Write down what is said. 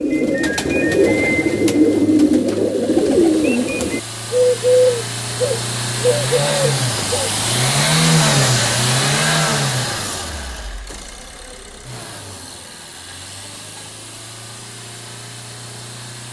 (no speech)